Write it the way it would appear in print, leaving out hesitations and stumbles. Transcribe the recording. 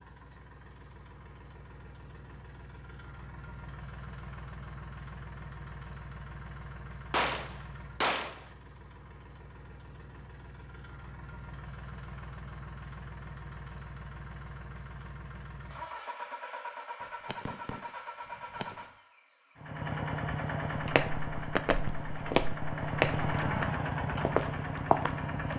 (no speech)